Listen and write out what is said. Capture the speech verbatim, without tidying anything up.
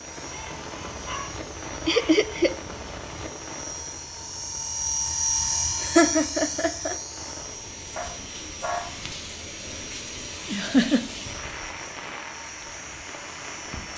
(no speech)